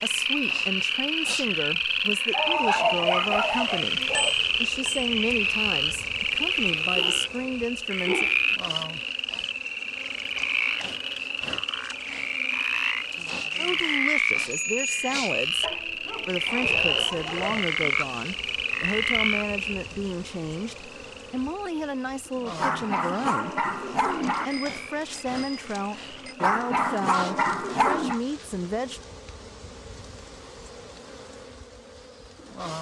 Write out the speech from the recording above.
A sweet and trained singer was the English girl of our company. She sang many times, accompanied by the stringed instruments. So delicious as their salads, for the French cooks had long ago gone, the hotel management being changed, and Molly had a nice little kitchen of her own. And with fresh salmon trout, wild fowl, fresh meats and vegetables,